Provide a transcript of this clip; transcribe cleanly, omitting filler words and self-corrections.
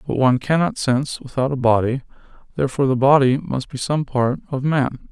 But one cannot sense without a body, therefore the body must be some part of man.